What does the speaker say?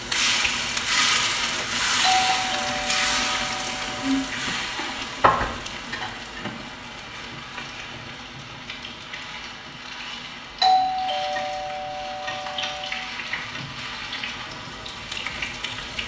(no speech)